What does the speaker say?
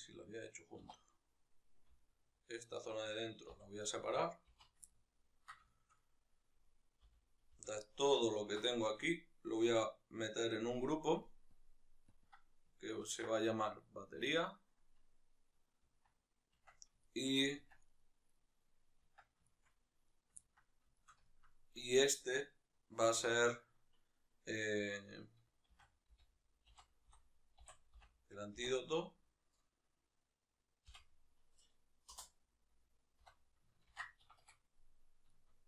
si lo había hecho junto. Esta zona de dentro la voy a separar. Entonces, todo lo que tengo aquí lo voy a meter en un grupo que se va a llamar batería. Y este va a ser el antídoto.